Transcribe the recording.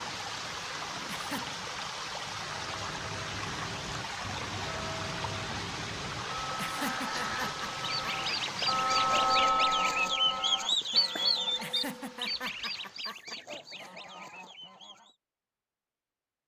(no speech)